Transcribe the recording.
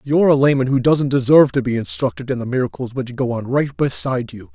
You're a layman who doesn't deserve to be instructed in the miracles which go on right beside you.